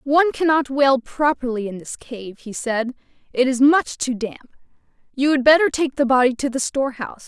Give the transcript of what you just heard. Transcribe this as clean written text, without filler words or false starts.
"One cannot wail properly in this cave," he said. "It is much too damp. You had better take the body to the storehouse.